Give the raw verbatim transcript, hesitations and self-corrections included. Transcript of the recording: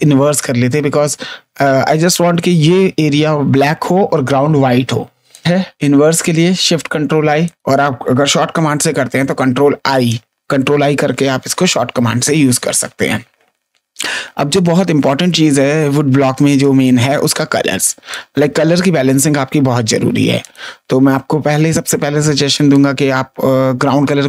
Inverse कर लेते, because I just want कि ये एरिया ब्लैक हो और ग्राउंड वाइट हो है। इन्वर्स के लिए शिफ्ट कंट्रोल आई, और आप अगर शॉर्ट कमांड से करते हैं तो कंट्रोल आई कंट्रोल आई करके आप इसको शॉर्ट कमांड से यूज कर सकते हैं। अब जो बहुत इंपॉर्टेंट चीज़ है वुड ब्लॉक में जो मेन है उसका कलर्स, लाइक कलर की बैलेंसिंग आपकी बहुत ज़रूरी है। तो मैं आपको पहले सबसे पहले सजेशन दूंगा कि आप ग्राउंड कलर